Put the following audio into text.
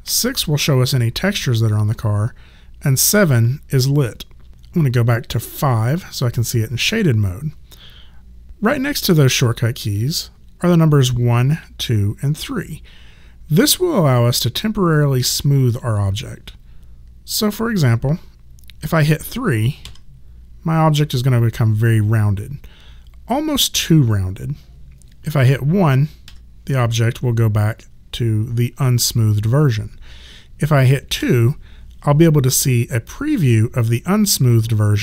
6 will show us any textures that are on the car, and 7 is lit. I'm going to go back to 5 so I can see it in shaded mode. Right next to those shortcut keys are the numbers 1, 2, and 3. This will allow us to temporarily smooth our object. So for example, if I hit 3, my object is going to become very rounded, almost too rounded. If I hit 1, the object will go back to the unsmoothed version. If I hit 2, I'll be able to see a preview of the unsmoothed version